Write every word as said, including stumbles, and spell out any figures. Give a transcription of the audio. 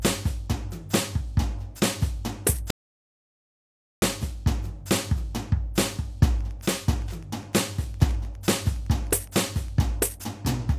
(no speech)